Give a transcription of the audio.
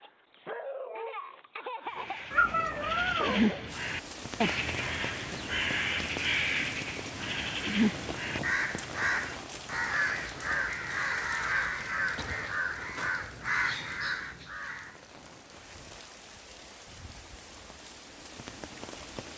(no speech)